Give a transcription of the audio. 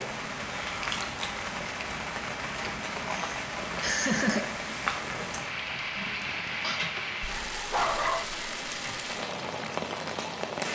(no speech)